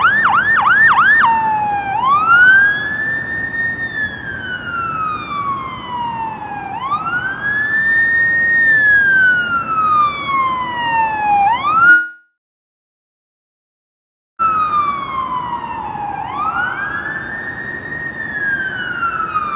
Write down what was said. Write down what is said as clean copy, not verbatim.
(no speech)